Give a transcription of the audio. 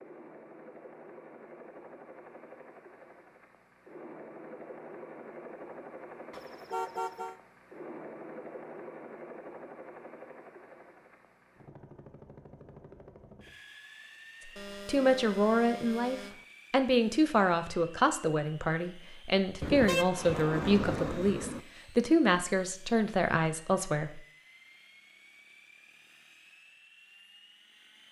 Too much Aurora in life, and being too far off to accost the wedding party, and fearing also the rebuke of the police, the two maskers turned their eyes elsewhere.